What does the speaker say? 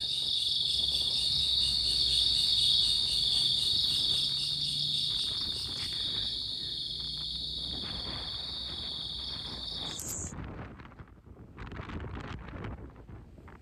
(no speech)